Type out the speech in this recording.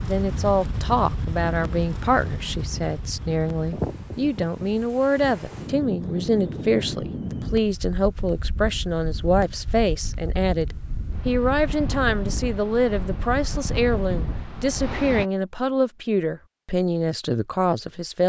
"Then it's all talk about our being partners," she said, sneeringly. "You don't mean a word of it." Toomey resented fiercely the pleased and hopeful expression on his wife's face, and added: "He arrived in time to see the lid of the priceless heirloom disappearing in a puddle of pewter." Her opinion as to the cause of his failure